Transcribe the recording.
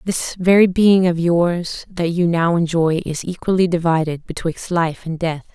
This very being of yours that you now enjoy is equally divided betwixt life and death.